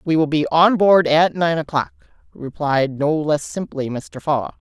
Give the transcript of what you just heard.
"We will be on board at 9 o'clock," replied no less simply Mr. Fogg.